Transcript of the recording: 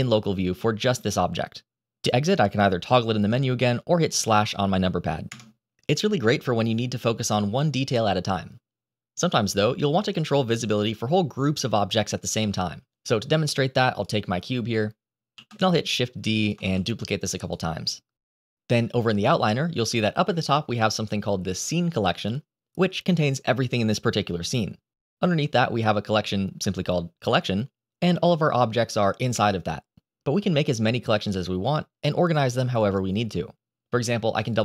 in local view for just this object. To exit, I can either toggle it in the menu again or hit / on my number pad. It's really great for when you need to focus on one detail at a time. Sometimes though, you'll want to control visibility for whole groups of objects at the same time. So to demonstrate that, I'll take my cube here, and I'll hit Shift-D and duplicate this a couple times. Then over in the outliner, you'll see that up at the top we have something called the Scene Collection, which contains everything in this particular scene. Underneath that, we have a collection simply called Collection, and all of our objects are inside of that. But we can make as many collections as we want and organize them however we need to. For example, I can double